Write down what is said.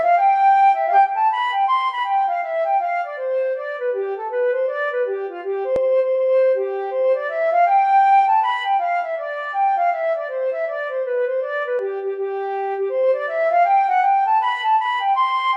(no speech)